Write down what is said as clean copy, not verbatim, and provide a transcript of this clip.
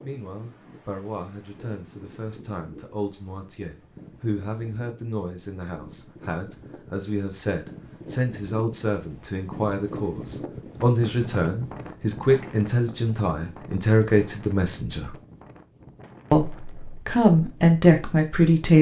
Meanwhile, the Barrois had returned for the first time to old Noirtier, who, having heard the noise in the house, had, as we have said, sent his old servant to inquire the cause. On his return, his quick, intelligent eye interrogated the messenger. "Come and deck my pretty table.